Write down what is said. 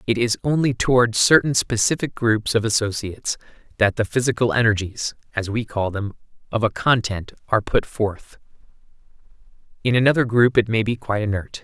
It is only towards certain specific groups of associates that the physical energies, as we call them, of a content are put forth. In another group it may be quite inert,